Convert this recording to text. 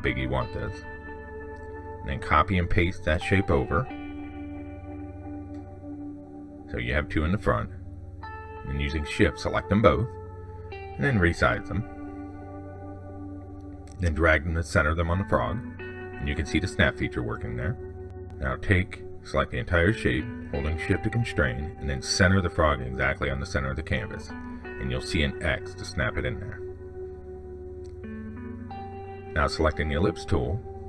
big you want this. And then copy and paste that shape over. So you have 2 in the front. And using Shift, select them both. And then resize them. Then drag them to center them on the frog. And you can see the snap feature working there. Now select the entire shape, holding Shift to constrain, and then center the frog exactly on the center of the canvas. And you'll see an X to snap it in there. Now selecting the ellipse tool,